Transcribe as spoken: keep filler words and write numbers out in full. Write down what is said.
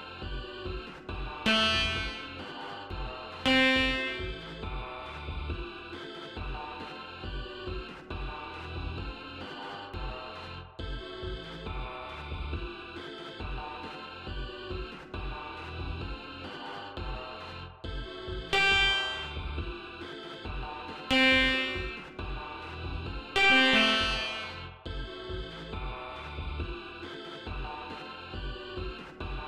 (no speech)